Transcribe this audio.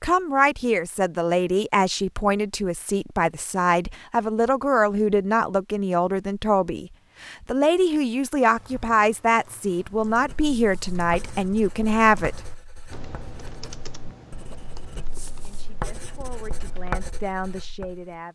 "Come right here," said the lady as she pointed to a seat by the side of a little girl who did not look any older than Toby. "The lady who usually occupies that seat will not be here tonight, and you can have it." And she bent forward to glance down the shaded avenue.